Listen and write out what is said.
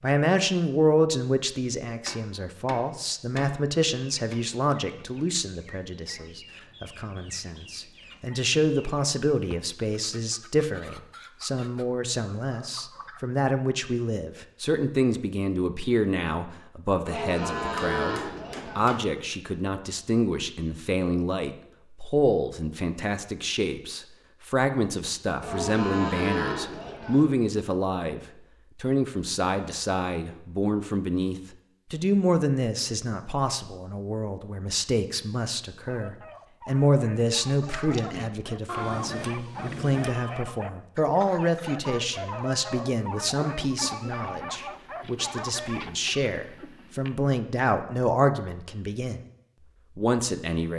By imagining worlds in which these axioms are false, the mathematicians have used logic to loosen the prejudices of common sense, and to show the possibility of spaces differing, some more, some less, from that in which we live. Certain things began to appear now above the heads of the crowd. Objects she could not distinguish in the failing light, poles in fantastic shapes, fragments of stuff resembling banners, moving as if alive, turning from side to side, born from beneath. To do more than this is not possible in a world where mistakes must occur. And more than this, no prudent advocate of philosophy would claim to have performed. For all refutation must begin with some piece of knowledge which the disputants share. From blank doubt, no argument can begin. Once, at any rate,